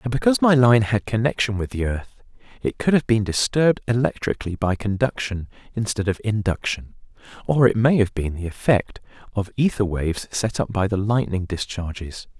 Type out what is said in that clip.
And because my line had connection with the Earth, it could have been disturbed electrically by conduction instead of induction, or it may have been the effect of ether waves set up by the lightning discharges.